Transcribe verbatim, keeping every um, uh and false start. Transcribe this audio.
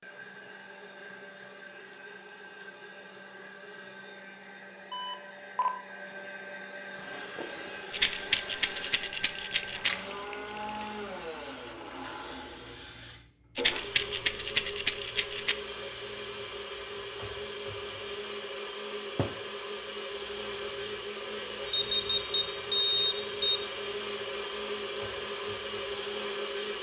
(no speech)